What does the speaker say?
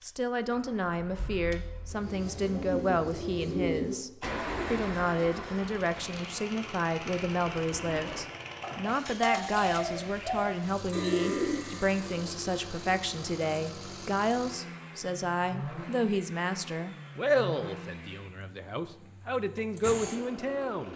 Still, I don't deny I'm afeard some things didn't go well with he and his." Creedle nodded in the direction which signified where the Melburys lived. "Not but that Giles has worked hard in helping me to bring things to such perfection today." "Giles?" says I, "though he's master." "Well," said the owner of the house, "how did things go with you in town?"